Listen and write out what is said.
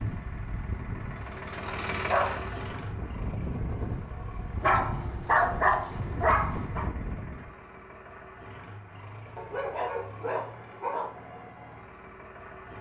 (no speech)